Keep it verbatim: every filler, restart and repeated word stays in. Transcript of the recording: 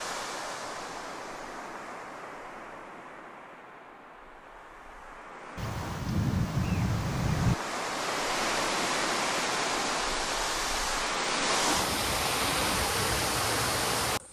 (no speech)